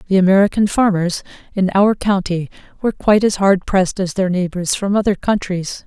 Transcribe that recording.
The American farmers in our county were quite as hard-pressed as their neighbors from other countries.